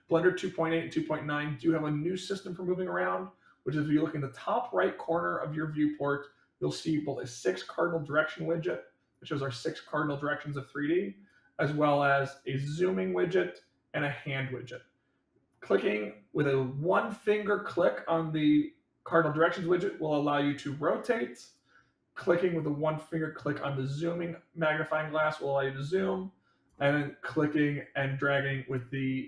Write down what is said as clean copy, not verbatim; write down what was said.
Blender 2.8 and 2.9 do have a new system for moving around, which is if you look in the top right corner of your viewport, you'll see both a 6 cardinal direction widget, which shows our 6 cardinal directions of 3D, as well as a zooming widget and a hand widget. Clicking with a 1-finger click on the cardinal directions widget will allow you to rotate. Clicking with a 1-finger click on the zooming magnifying glass will allow you to zoom. And then clicking and dragging with the